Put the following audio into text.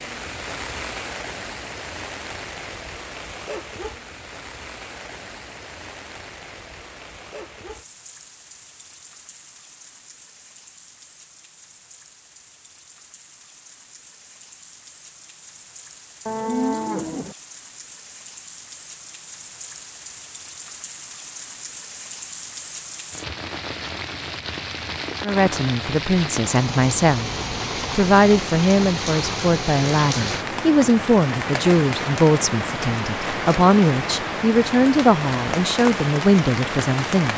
A retinue for the princess and myself, provided for him and for his court by Aladdin. He was informed of the jewelers and goldsmiths attended, upon which he returned to the hall and showed them the window which was unfinished.